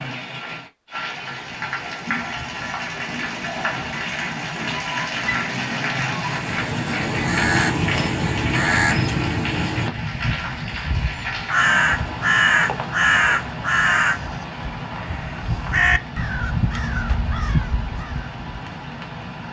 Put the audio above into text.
(no speech)